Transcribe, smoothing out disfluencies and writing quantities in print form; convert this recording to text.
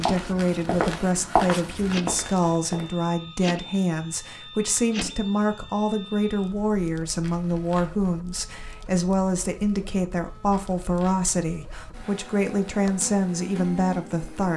decorated with a breastplate of human skulls and dried dead hands, which seemed to mark all the greater warriors among the Warhoons, as well as to indicate their awful ferocity, which greatly transcends even that of the Thark.